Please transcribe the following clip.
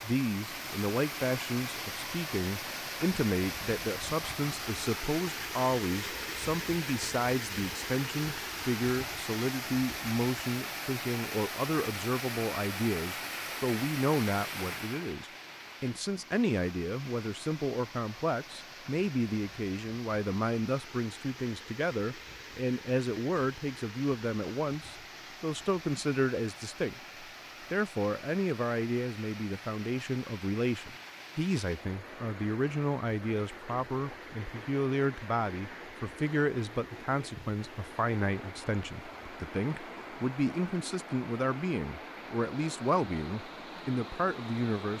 These, in the like fashions of speaking, intimate that the substance is supposed always something besides the extension, figure, solidity, motion, thinking, or other observable ideas, though we know not what it is. And since any idea, whether simple or complex, may be the occasion why the mind thus brings two things together, and as it were takes a view of them at once, though still considered as distinct. Therefore, any of our ideas may be the foundation of relation. These, I think, are the original ideas proper and peculiar to body, for figure is but the consequence of finite extension. To think would be inconsistent with our being, or at least well-being, in the part of the universe